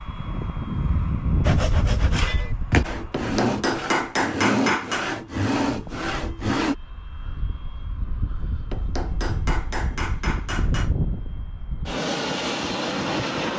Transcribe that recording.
(no speech)